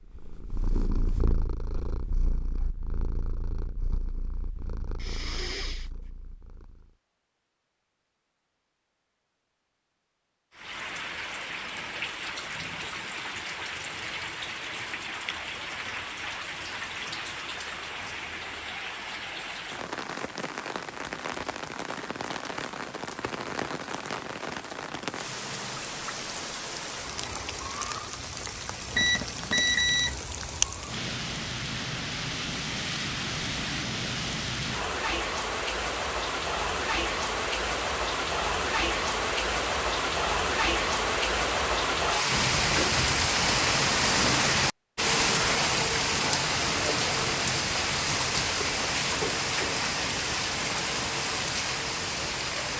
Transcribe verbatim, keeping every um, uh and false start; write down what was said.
(no speech)